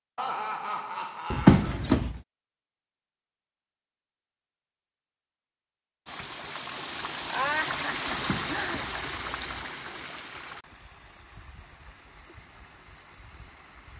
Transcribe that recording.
(no speech)